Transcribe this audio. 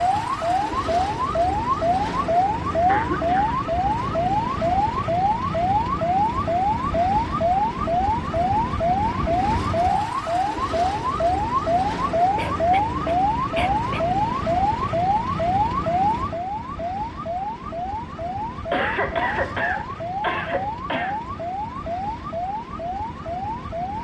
(no speech)